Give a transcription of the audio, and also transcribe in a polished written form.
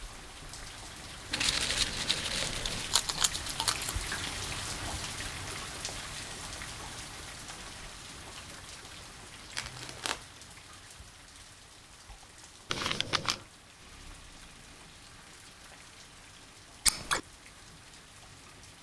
(no speech)